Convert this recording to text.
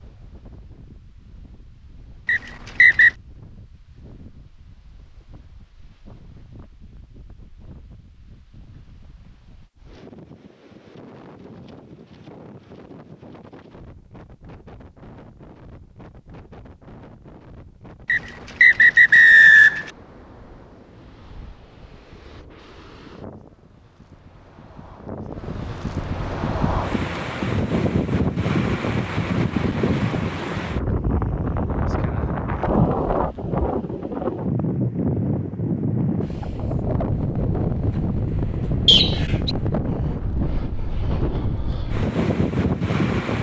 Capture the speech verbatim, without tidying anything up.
It's kinda